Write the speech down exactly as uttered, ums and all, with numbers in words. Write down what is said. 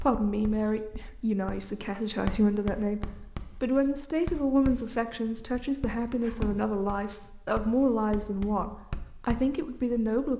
Pardon me, Mary, you know I used to catechize you under that name. But when the state of a woman's affections touches the happiness of another life, of more lives than one, I think it would be the nobler